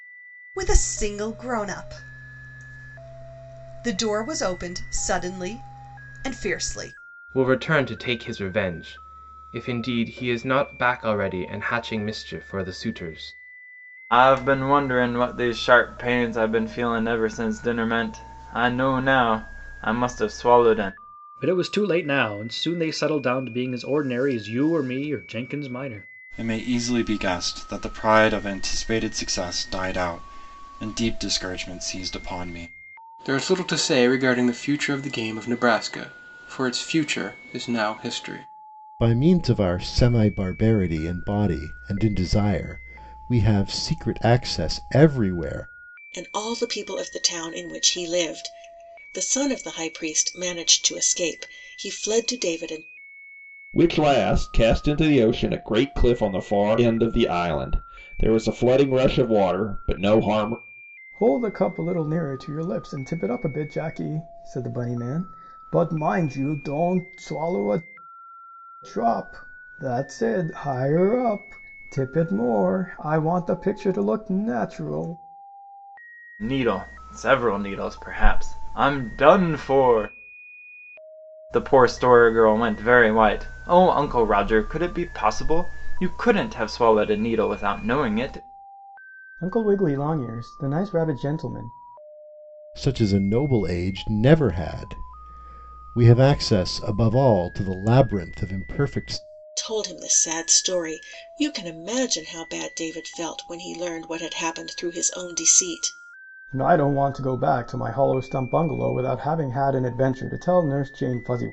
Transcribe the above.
with a single grown-up. The door was opened suddenly and fiercely. Will return to take his revenge, if indeed he is not back already and hatching mischief for the suitors. I've been wondering what these sharp pains I've been feeling ever since dinner meant. I know now. I must have swallowed it. But it was too late now, and soon they settled down to being as ordinary as you or me or Jenkins minor. It may easily be guessed that the pride of anticipated success died out, and deep discouragement seized upon me. There is little to say regarding the future of the game of Nebraska, for its future is now history. By means of our semi-barbarity in body and in desire, we have secret access everywhere. And all the people of the town in which he lived. The son of the high priest managed to escape. He fled to David, and which last cast into the ocean a great cliff on the far end of the island. There was a flooding rush of water, but no harm. Hold the cup a little nearer to your lips and tip it up a bit, Jackie, said the bunny man. But mind you, don't swallow a drop. That's it, higher up. Tip it more. I want the picture to look natural. Needle. Several needles, perhaps. I'm done for. The poor Story Girl went very white. Oh, Uncle Roger, could it be possible? You couldn't have swallowed a needle without knowing it. Uncle Wiggily Longears, the nice rabbit gentleman. Such as a noble age never had. We have access, above all, to the labyrinth of imperfect. Told him the sad story. You can imagine how bad David felt when he learned what had happened through his own deceit. And I don't want to go back to my hollow stump bungalow without having had an adventure to tell Nurse Jane Fuzzy.